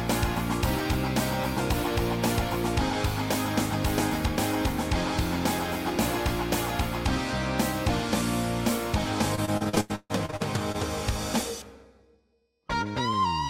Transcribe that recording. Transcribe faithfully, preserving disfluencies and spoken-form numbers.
(no speech)